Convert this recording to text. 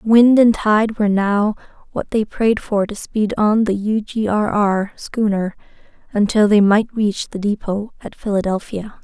Wind and tide were now what they prayed for to speed on the UGRR schooner until they might reach the depot at Philadelphia.